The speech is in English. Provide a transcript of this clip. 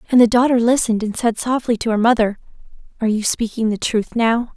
And the daughter listened and said softly to her mother, "Are you speaking the truth now?"